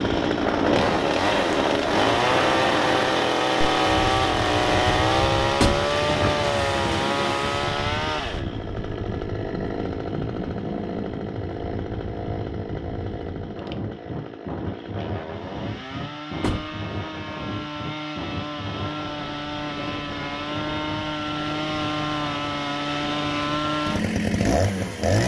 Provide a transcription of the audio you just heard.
(no speech)